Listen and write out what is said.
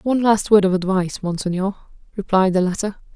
"One last word of advice, Monseigneur," replied the latter.